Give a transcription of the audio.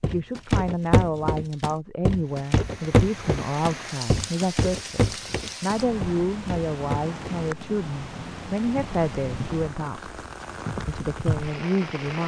You should find an arrow lying about anywhere, in the beacon or outside. Maybe that's it. Neither you, nor your wife, nor your children. When he had said this, he went out into the cave and easily